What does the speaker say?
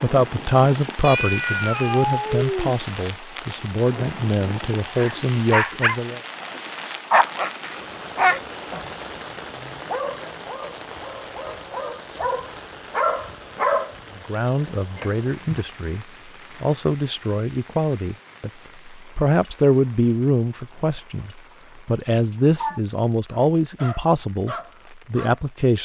Without the ties of property, it never would have been possible to subordinate men to the wholesome yoke of the law. The ground of greater industry also destroyed equality. Perhaps there would be room for question, but as this is almost always impossible, the application